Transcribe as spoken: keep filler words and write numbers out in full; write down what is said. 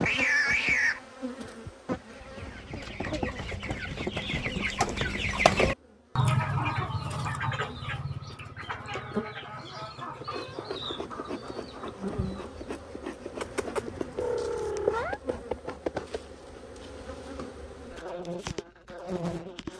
Oh,